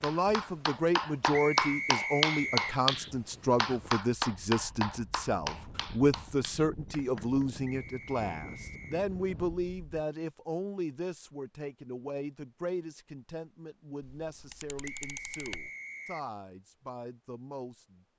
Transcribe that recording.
The life of the great majority is only a constant struggle for this existence itself, with the certainty of losing it at last. Then we believe that if only this were taken away, the greatest contentment would necessarily ensue. Besides, by the most